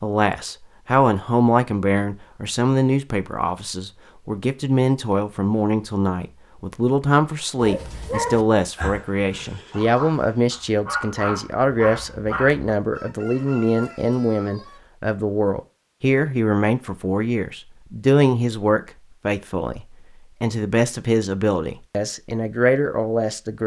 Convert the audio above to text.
Alas, how unhomelike and barren are some of the newspaper offices where gifted men toil from morning till night, with little time for sleep and still less for recreation. The album of Miss Childs contains the autographs of a great number of the leading men and women of the world. Here he remained for 4 years, doing his work faithfully and to the best of his ability, in a greater or less degree.